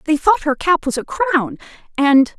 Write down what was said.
They thought her cap was a crown, and